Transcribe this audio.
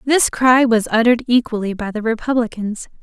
This cry was uttered equally by the Republicans,